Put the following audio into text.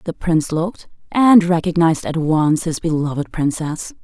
The prince looked and recognized at once his beloved princess.